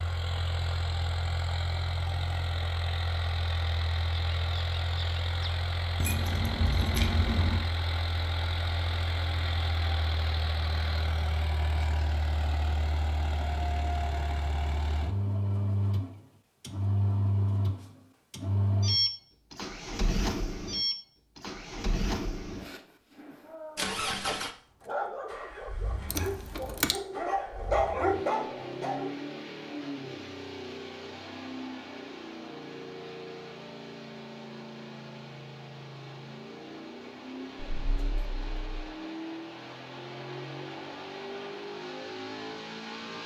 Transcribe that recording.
(no speech)